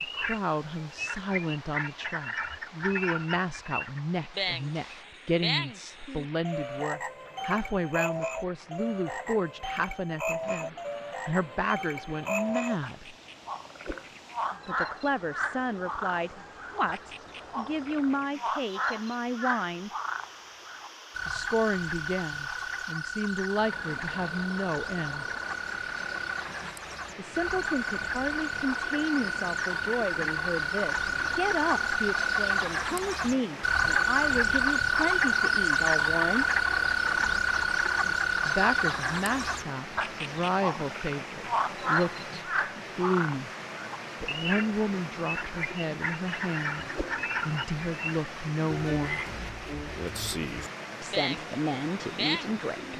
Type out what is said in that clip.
crowd hung silent on the track. Lulu and Mascot were neck and neck, getting in splendid work. Halfway round the course, Lulu forged half a neck ahead, and her backers went mad. But the clever son replied, "What? Give you my cake and my wine?" The scoring began, and seemed likely to have no end. The simpleton could hardly contain himself for joy when he heard this. "Get up," he exclaimed, "and come with me, and I will give you plenty to eat, I'll warrant." The backers of Mascot, the rival favorite, looked gloomy, but one woman dropped her head in her hand and dared look no more. "Let's see." "Send the men to eat and drink,